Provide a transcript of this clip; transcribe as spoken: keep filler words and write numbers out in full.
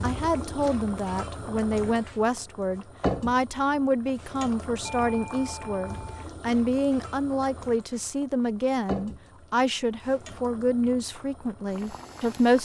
I had told them that, when they went westward, my time would be come for starting eastward, and being unlikely to see them again, I should hope for good news frequently, of most